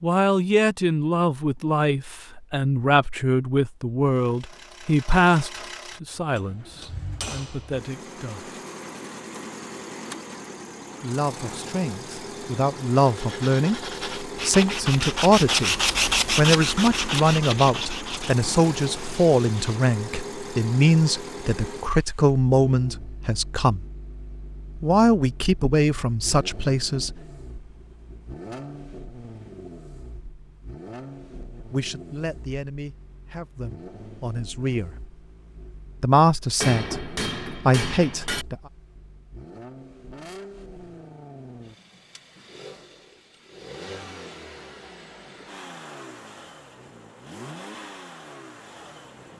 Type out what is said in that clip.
While yet in love with life and raptured with the world, he passed to silence and pathetic dust. Love of strength without love of learning sinks into oddity when there is much running about and the soldiers fall into rank. It means that the critical moment has come. While we keep away from such places, we should let the enemy have them on his rear. The master said, I hate the...